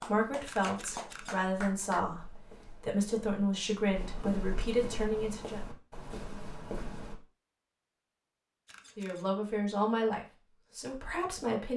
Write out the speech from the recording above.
Margaret felt, rather than saw, that Mr. Thornton was chagrined by the repeated turning into Jem. Your love affair is all my life, so perhaps my opinion